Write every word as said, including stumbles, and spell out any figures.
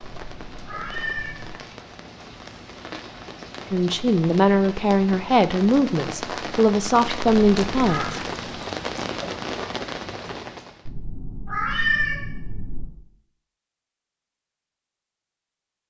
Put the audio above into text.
Her chin, the manner of carrying her head, her movements, full of a soft feminine defiance.